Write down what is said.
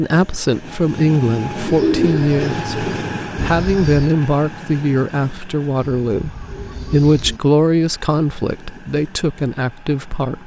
absent from England 14 years, having been embarked the year after Waterloo, in which glorious conflict they took an active part.